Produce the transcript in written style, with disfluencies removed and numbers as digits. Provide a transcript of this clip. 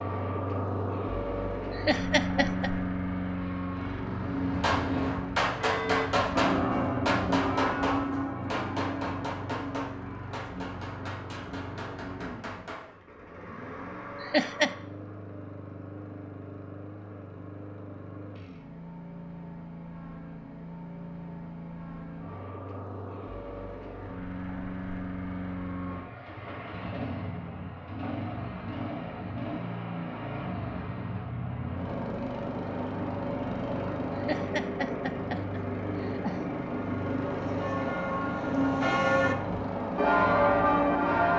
(no speech)